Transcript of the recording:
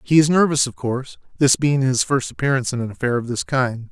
He is nervous, of course, this being his first appearance in an affair of this kind.